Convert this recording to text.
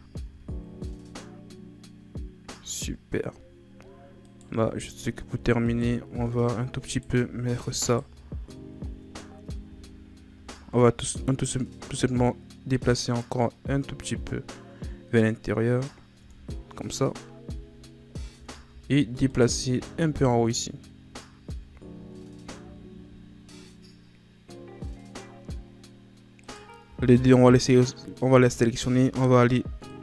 Super. Là, je sais que pour terminer, on va un tout petit peu mettre ça. On va tout simplement déplacer encore un tout petit peu vers l'intérieur. Comme ça. Et déplacer un peu en haut ici. Les deux, on va les sélectionner. On va aller